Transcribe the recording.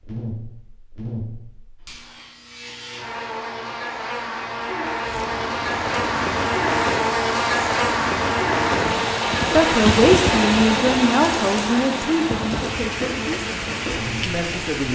Dr. Wasteman used Danielle told you a teeth.